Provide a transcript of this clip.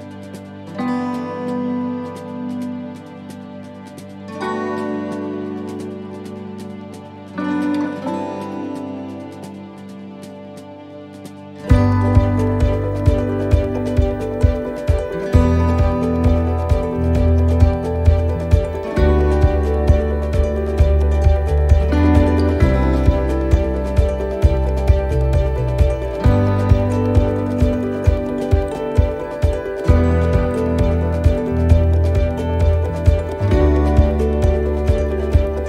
(no speech)